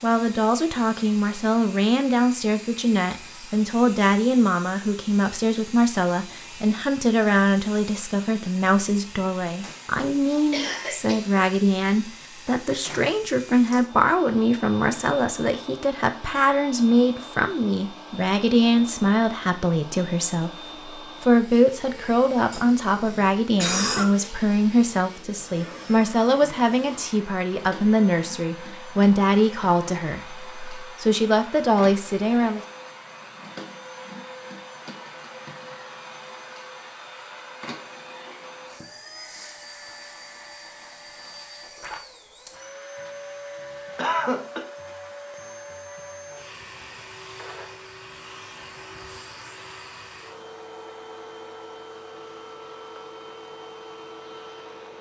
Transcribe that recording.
While the dolls were talking, Marcella ran downstairs with Jeanette and told Daddy and Mama, who came upstairs with Marcella, and hunted around until they discovered the mouse's doorway. "I mean," said Raggedy Ann, "that the stranger friend had borrowed me from Marcella so that he could have patterns made from me." Raggedy Ann smiled happily to herself, for Boots had curled up on top of Raggedy Ann and was purring herself to sleep. Marcella was having a tea party up in the nursery when Daddy called to her, so she left the dollies sitting around the